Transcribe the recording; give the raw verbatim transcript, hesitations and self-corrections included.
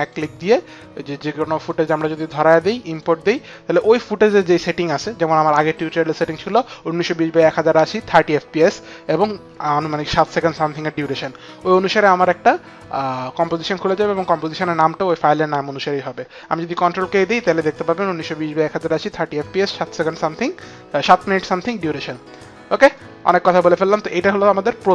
এক ক্লিক দিয়ে যে যে কোনো ফুটেজ আমরা যদি ধরায় দিই ইম্পোর্ট দিই তাহলে ওই ফুটেজের যে সেটিং আছে যেমন আমার আগের টিউটোরিয়ালের সেটিং ছিল উনিশশো বিশ বাই এক হাজার আশি থার্টি এফপিএস এবং আনুমানিক সাত সেকেন্ড সামথিং এর ডিউরেশন ওই অনুসারে আমার একটা কম্পোজিশন খুলে যাবে এবং কম্পোজিশনের নামটা ওই ফাইলের নাম অনুসারেই হবে। আমি যদি কন্ট্রোল কে দিই তাহলে দেখতে পাবেন উনিশশো বিশ বাই এক হাজার আশি থার্টি এফপিএস সাত সেকেন্ড সামথিং সাত মিনিট সামথিং ডিউরেশন। ওকে, অনেক কথা বলে ফেললাম। তো এটা হলো আমাদের